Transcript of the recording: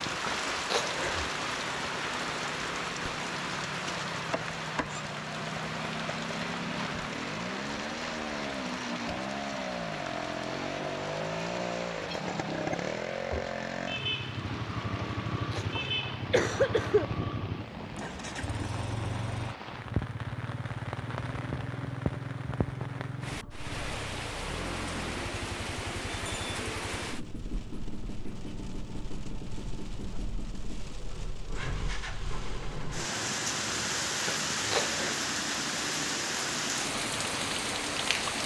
(no speech)